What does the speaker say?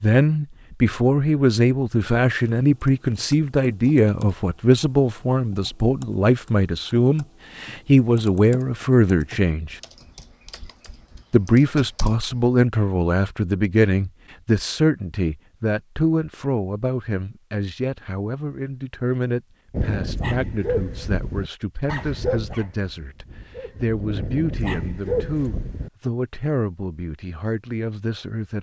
Then, before he was able to fashion any preconceived idea of what visible form this potent life might assume, he was aware of further change. The briefest possible interval after the beginning, this certainty that to and fro about him, as yet however indeterminate, passed magnitudes that were stupendous as the desert. There was beauty in them too, though a terrible beauty hardly of this earth at